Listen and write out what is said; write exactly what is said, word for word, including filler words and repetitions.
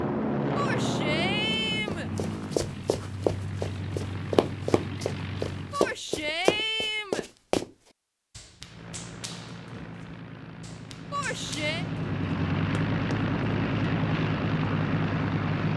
For shame! For shame! For shame!